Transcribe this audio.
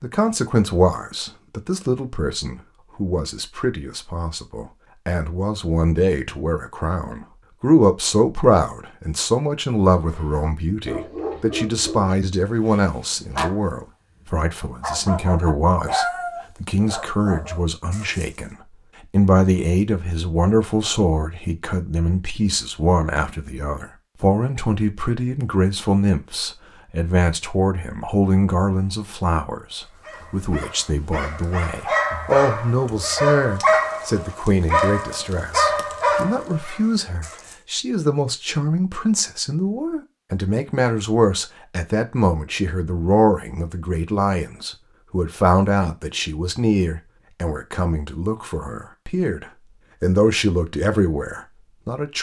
The consequence was that this little person, who was as pretty as possible, and was one day to wear a crown, grew up so proud and so much in love with her own beauty that she despised everyone else in the world. Frightful as this encounter was, the king's courage was unshaken, and by the aid of his wonderful sword he cut them in pieces one after the other. 24 pretty and graceful nymphs advanced toward him, holding garlands of flowers, with which they barred the way. "Oh, noble sir," said the queen in great distress, "do not refuse her. She is the most charming princess in the world." And to make matters worse, at that moment she heard the roaring of the great lions, who had found out that she was near and were coming to look for her, appeared. And though she looked everywhere, not a